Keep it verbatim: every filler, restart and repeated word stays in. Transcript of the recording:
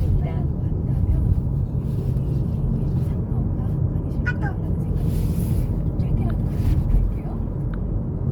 (no speech)